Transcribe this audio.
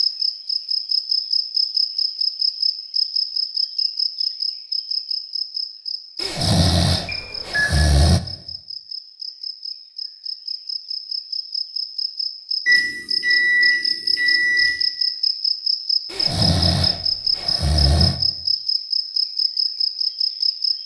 (no speech)